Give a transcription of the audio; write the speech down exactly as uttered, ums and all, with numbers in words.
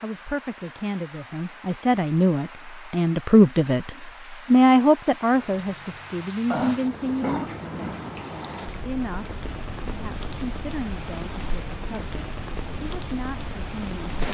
I was perfectly candid with him. I said I knew it, and approved of it. "May I hope that Arthur has succeeded in convincing you?" she said. "Enough, perhaps, considering the delicacy of the subject. He was not pretending to